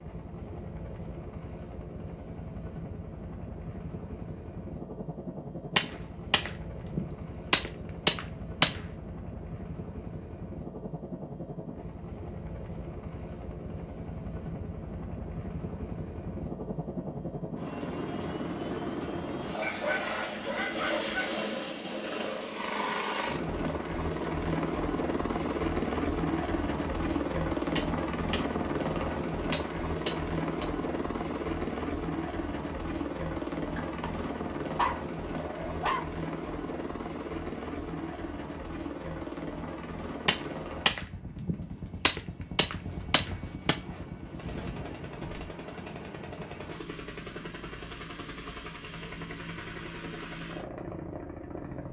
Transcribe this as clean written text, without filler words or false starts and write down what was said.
(no speech)